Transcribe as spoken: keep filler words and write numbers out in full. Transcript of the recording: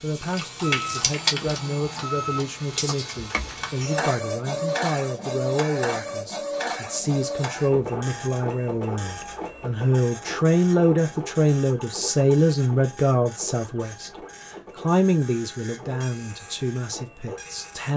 For the past week, the Petrograd Military Revolutionary Committee, aided by the rank and file of the railway workers, had seized control of the Mykolaiv Railroad and hurled trainload after trainload of sailors and Red Guards southwest. Climbing these, we looked down into two massive pits, ten